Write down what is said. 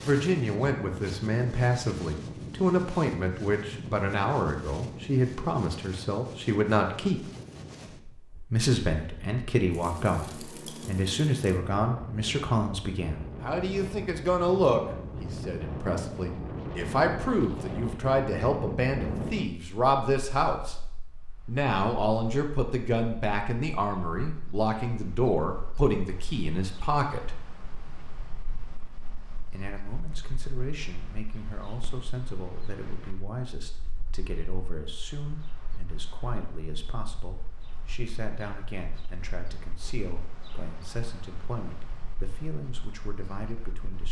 Virginia went with this man passively to an appointment which, but an hour ago, she had promised herself she would not keep. Mrs. Bennet and Kitty walked off, and as soon as they were gone, Mr. Collins began. "How do you think it's going to look," he said impressively, "if I prove that you've tried to help a band of thieves rob this house?" Now Ollinger put the gun back in the armory, locking the door, putting the key in his pocket. And at a moment's consideration, making her also sensible that it would be wisest to get it over as soon and as quietly as possible, she sat down again and tried to conceal, by incessant employment, the feelings which were divided between